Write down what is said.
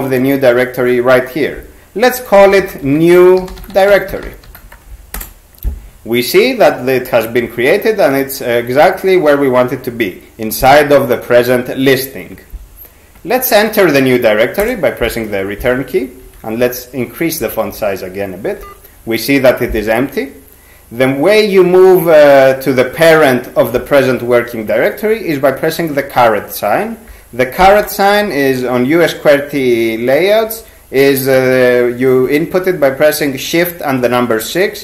the new directory right here. Let's call it new directory. We see that it has been created and it's exactly where we want it to be, inside of the present listing. Let's enter the new directory by pressing the return key, and let's increase the font size again a bit. We see that it is empty. The way you move to the parent of the present working directory is by pressing the caret sign. The caret sign is on USQWERTY layouts, you input it by pressing Shift and the number 6.